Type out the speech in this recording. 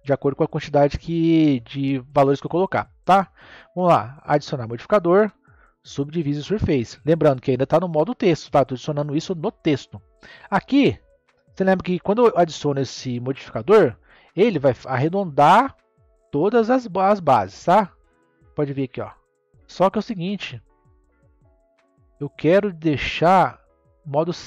de acordo com a quantidade de valores que eu colocar, tá? Vamos lá, adicionar modificador, subdivise surface. Lembrando que ainda está no modo texto, tá? Estou adicionando isso no texto. Aqui, você lembra que quando eu adiciono esse modificador, ele vai arredondar todas as bases, tá? Pode ver aqui, ó. Só que é o seguinte, eu quero deixar modo